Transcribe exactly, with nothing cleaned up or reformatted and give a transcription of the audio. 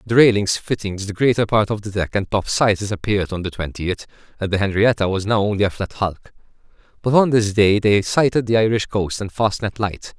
The railings, fittings, the greater part of the deck and top sides disappeared on the twentieth, and the Henrietta was now only a flat hulk. But on this day they sighted the Irish coast and Fastnet Light,